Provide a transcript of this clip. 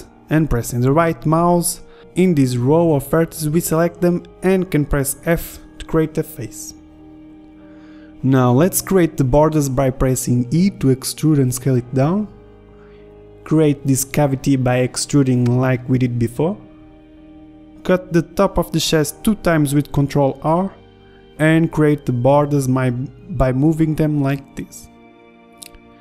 and pressing the right mouse. In this row of vertices we select them and can press F to create a face. Now let's create the borders by pressing E to extrude and scale it down. Create this cavity by extruding like we did before. Cut the top of the chest 2 times with Ctrl R and create the borders by moving them like this.